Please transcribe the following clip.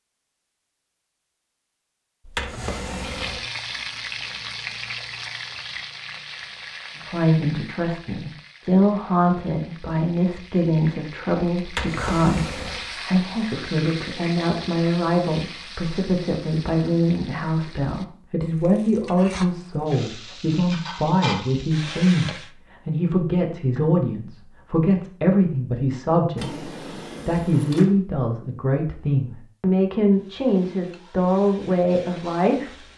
Find him to trust me. Still haunted by misgivings of trouble to come, I hesitated to announce my arrival precipitately by ringing the house bell. It is when the oracle's soul is on fire with his aim, and he forgets his audience, forgets everything but his subject, that he really does a great thing. Make him change his dull way of life